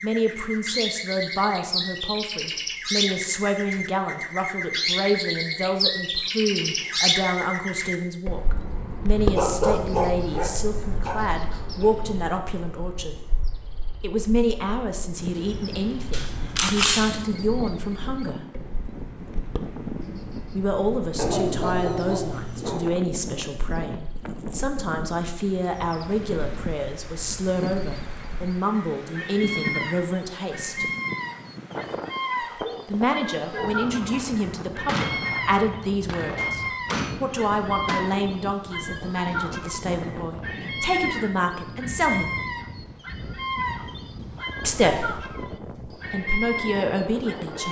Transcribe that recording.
Many a princess rode by us on her palfrey, many a swaggering gallant ruffled it bravely in velvet and plume adown Uncle Stephen's Walk. Many a stately lady, silken clad, walked in that opulent orchard. It was many hours since he had eaten anything, and he started to yawn from hunger. We were all of us too tired those nights to do any special praying. Sometimes I fear our regular prayers were slurred over or mumbled in anything but reverent haste. The manager, when introducing him to the public, added these words. "What do I want with a lame donkey?" said the manager to the stable boy. "Take him to the market and sell him." Step. And Pinocchio obediently changed